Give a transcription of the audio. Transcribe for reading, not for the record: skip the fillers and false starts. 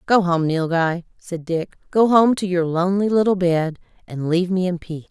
"Go home, Nilgai," said Dick. "Go home to your lonely little bed and leave me in peace."